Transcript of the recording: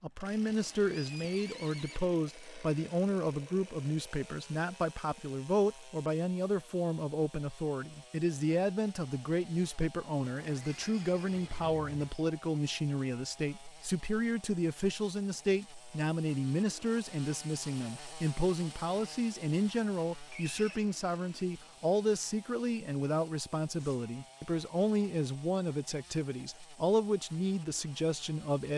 A prime minister is made or deposed by the owner of a group of newspapers, not by popular vote or by any other form of open authority. It is the advent of the great newspaper owner as the true governing power in the political machinery of the state, superior to the officials in the state, nominating ministers and dismissing them, imposing policies, and in general, usurping sovereignty, all this secretly and without responsibility. Newspapers only is one of its activities, all of which need the suggestion of